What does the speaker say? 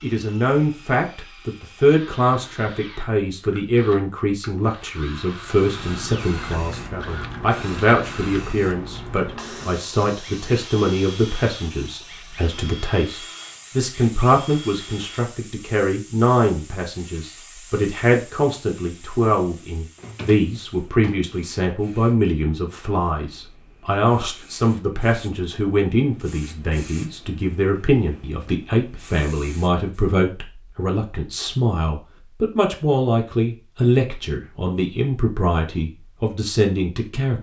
It is a known fact that the third-class traffic pays for the ever-increasing luxuries of first- and second-class travel. I can vouch for the appearance, but I cite the testimony of the passengers as to the taste. This compartment was constructed to carry 9 passengers, but it had constantly 12 in. These were previously sampled by millions of flies. I asked some of the passengers who went in for these dainties to give their opinion of the ape family might have provoked a reluctant smile, but much more likely a lecture on the impropriety of descending to character.